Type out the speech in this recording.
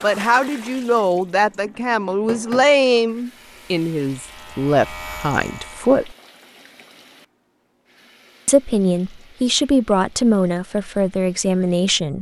But how did you know that the camel was lame in his left hind foot? In his opinion, he should be brought to Mona for further examination.